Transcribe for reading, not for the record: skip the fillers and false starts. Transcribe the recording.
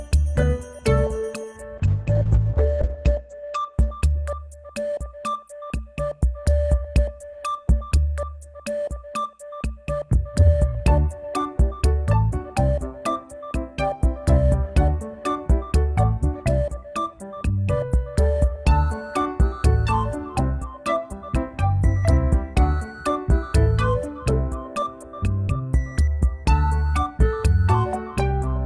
(no speech)